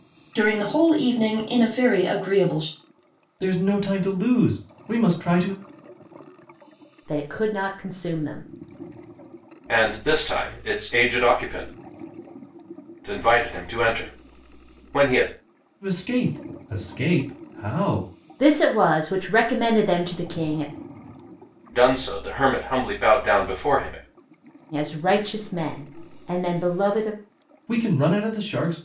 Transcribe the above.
during the whole evening in a very agreeable... There's no time to lose. We must try to... That it could not consume them. And this time, its aged occupant invited him to enter. When he had... Escape? Escape? How? This it was which recommended them to the king. Done so, the hermit humbly bowed down before him. As righteous men, and men beloved of... We can run out of the sharks